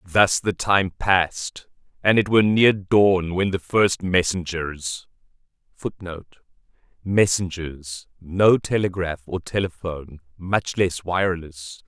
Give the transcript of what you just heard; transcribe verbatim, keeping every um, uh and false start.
Thus the time passed, and it were near dawn when the first messengers, footnote, messengers, no telegraph or telephone, much less wireless,